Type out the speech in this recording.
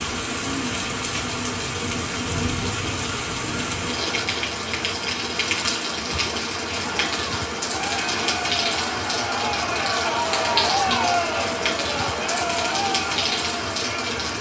(no speech)